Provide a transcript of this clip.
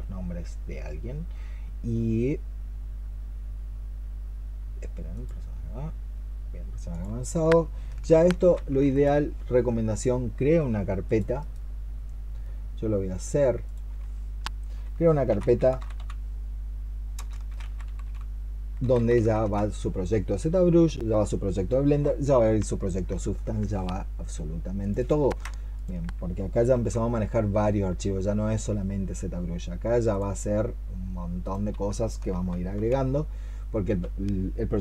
nombres de alguien. Y esperen, personaje avanzado. Ya esto, lo ideal, recomendación, crea una carpeta. Yo lo voy a hacer. Crea una carpeta donde ya va su proyecto de ZBrush, ya va su proyecto de Blender, ya va a ir su proyecto de Substance, ya va absolutamente todo. Bien, porque acá ya empezamos a manejar varios archivos, ya no es solamente ZBrush, acá ya va a ser un montón de cosas que vamos a ir agregando, porque el proyecto